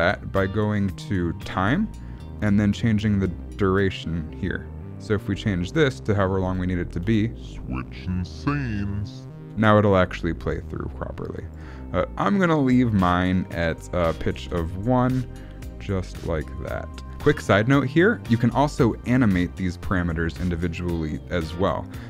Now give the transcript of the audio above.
that by going to time and then changing the duration here. So if we change this to however long we need it to be, switching scenes, now it'll actually play through properly. I'm gonna leave mine at a pitch of 1, just like that. Quick side note here, you can also animate these parameters individually as well.